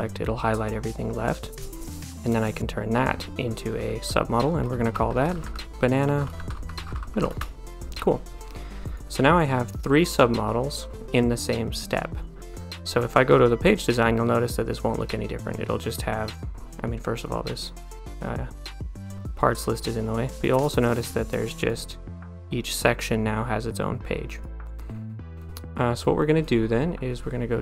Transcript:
It'll highlight everything left, and then I can turn that into a submodel, and we're going to call that banana middle. Cool. So now I have 3 submodels in the same step. So if I go to the page design, you'll notice that this won't look any different. It'll just have, I mean, first of all, this parts list is in the way, but you'll also notice that there's just each section now has its own page. So what we're going to do then is we're going to go